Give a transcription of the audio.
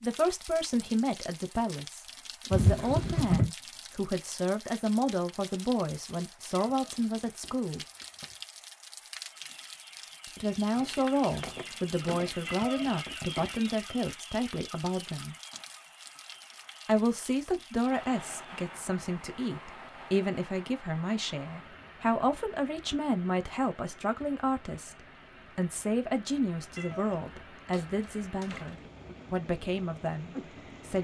The first person he met at the palace was the old man who had served as a model for the boys when Thorvaldsen was at school. It was now so raw that the boys were glad enough to button their coats tightly about them. I will see that Dora S. gets something to eat, even if I give her my share. How often a rich man might help a struggling artist and save a genius to the world, as did this banker. What became of them?